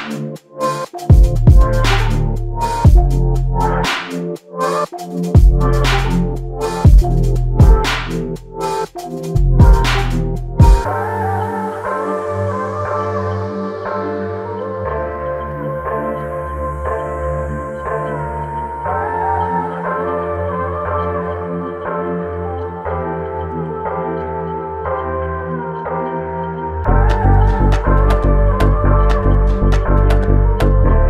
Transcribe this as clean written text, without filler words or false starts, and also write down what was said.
(no speech)